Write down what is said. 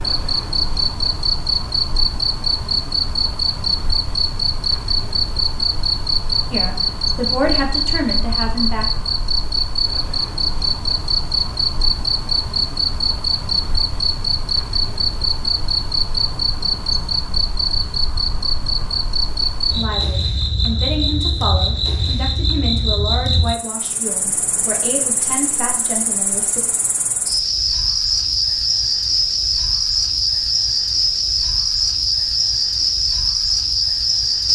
Here, the board have determined to have him back. Lively, and bidding him to follow, conducted him into a large whitewashed room, where 8 of 10 fat gentlemen were sitting.